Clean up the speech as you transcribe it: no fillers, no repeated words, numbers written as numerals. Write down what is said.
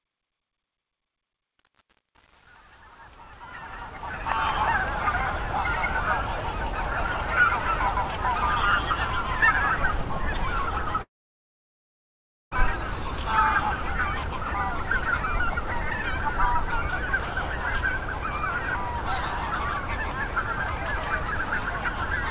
(no speech)